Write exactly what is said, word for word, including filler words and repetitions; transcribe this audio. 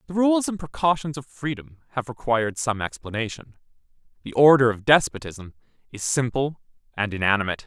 The rules and precautions of freedom have required some explanation. The order of despotism is simple and inanimate.